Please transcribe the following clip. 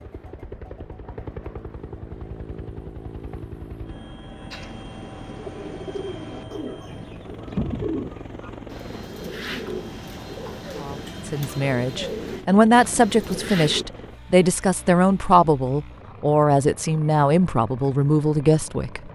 Since marriage, and when that subject was finished, they discussed their own probable, or as it seemed now improbable, removal to Guestwick.